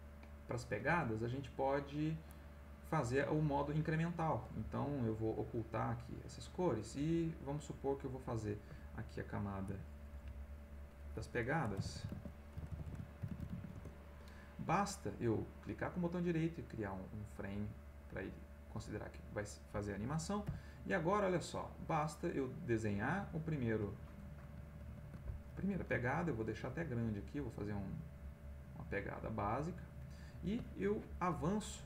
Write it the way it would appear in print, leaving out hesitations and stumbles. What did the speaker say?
as pegadas, a gente pode fazer o modo incremental. Então eu vou ocultar aqui essas cores e vamos supor que eu vou fazer aqui a camada das pegadas. Basta eu clicar com o botão direito e criar um frame para ele considerar que vai fazer a animação. E agora, olha só, basta eu desenhar a primeira pegada, eu vou deixar até grande aqui, eu vou fazer uma pegada básica, e eu avanço